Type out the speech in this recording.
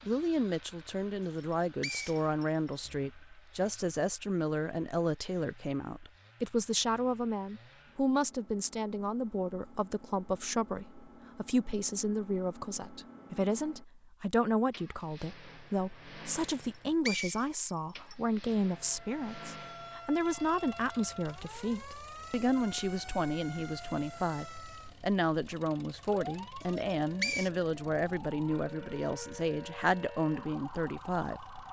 Lillian Mitchell turned into the dry goods store on Randall Street, just as Esther Miller and Ella Taylor came out. It was the shadow of a man who must have been standing on the border of the clump of shrubbery, a few paces in the rear of Cosette. If it isn't, I don't know what you'd called it, though such of the Englishes I saw weren't gay enough spirits, and there was not an atmosphere of defeat. It begun when she was 20 and he was 25. And now that Jerome was 40, and Anne, in a village where everybody knew everybody else's age, had to own to being 35,